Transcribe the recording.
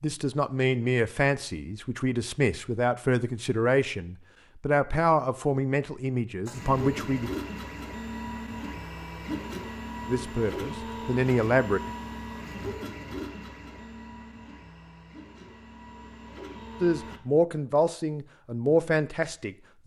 This does not mean mere fancies, which we dismiss without further consideration, but our power of forming mental images upon which we this purpose than any elaborate more convulsing and more fantastic